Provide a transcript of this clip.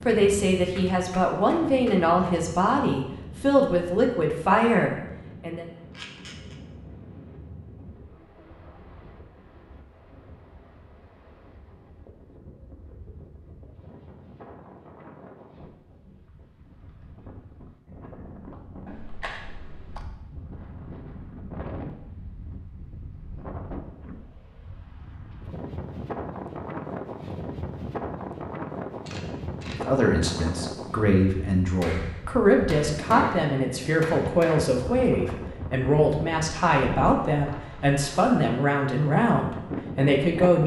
For they say that he has but one vein in all his body, filled with liquid fire. And then other incidents, grave and droll. Charybdis caught them in its fearful coils of wave, and rolled mast high about them, and spun them round and round, and they could go